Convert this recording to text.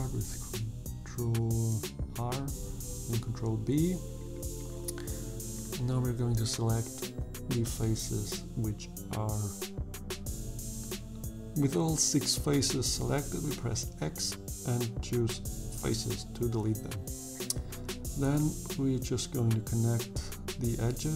with Control R and Control B. And now we're going to select the faces which are, with all 6 faces selected, we press X and choose faces to delete them. Then we're just going to connect the edges